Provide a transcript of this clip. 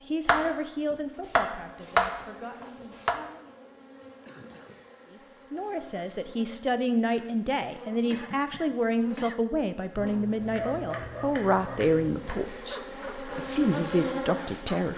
He's head over heels in football practice and has forgotten his Nora says that he's studying night and day and that he's actually worrying himself away by burning the midnight oil. Oh, right there in the porch. It seems as if Dr. Tara